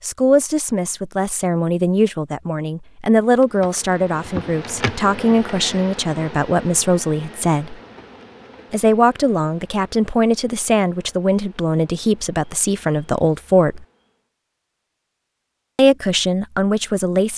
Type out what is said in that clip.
School was dismissed with less ceremony than usual that morning, and the little girls started off in groups, talking and questioning each other about what Miss Rosalie had said. As they walked along, the captain pointed to the sand which the wind had blown into heaps about the seafront of the old fort. Lay a cushion, on which was a lace